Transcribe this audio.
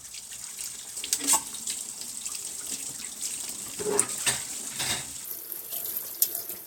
(no speech)